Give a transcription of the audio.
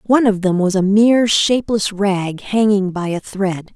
One of them was a mere shapeless rag hanging by a thread.